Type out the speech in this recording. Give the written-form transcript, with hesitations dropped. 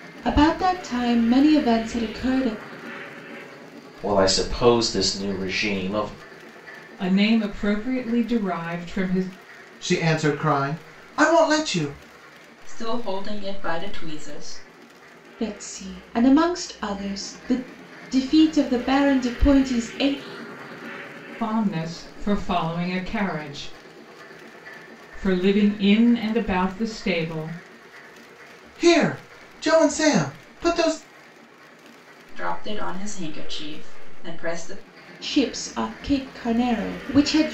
About that time, many events had occurred. Well, I suppose this new regime of... A name appropriately derived from his... She answered, crying, I won't let you. Still holding it by the tweezers. Betsy, and amongst others, the defeat of the Baron de Pointy's fondness for following a carriage, for living in and about the stable. Here, Joe and Sam, put those... Dropped it on his handkerchief and pressed the chips of Cape Carnero, which had